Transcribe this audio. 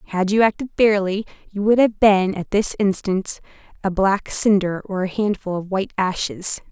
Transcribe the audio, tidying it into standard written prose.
Had you acted fairly, you would have been, at this instant, a black cinder or a handful of white ashes.